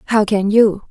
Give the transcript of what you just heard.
How can you?